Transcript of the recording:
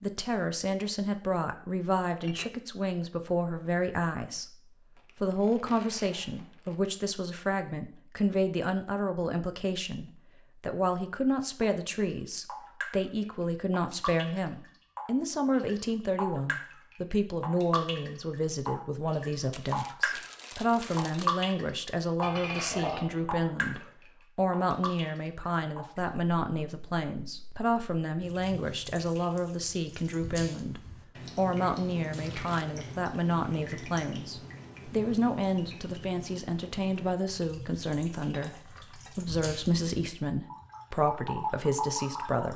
The terror Sanderson had brought revived and shook its wings before her very eyes, for the whole conversation, of which this was a fragment, conveyed the unutterable implication that while he could not spare the trees, they equally could not spare him. In the summer of 1831, the people of New Orleans were visited with one of these epidemics. Cut off from them, he languished as a lover of the sea can droop inland, or a mountaineer may pine in the flat monotony of the plains. Cut off from them, he languished as a lover of the sea can droop inland, or a mountaineer may pine in the flat monotony of the plains. There is no end to the fancies entertained by the Sioux concerning thunder, observes Mrs. Eastman, property of his deceased brother.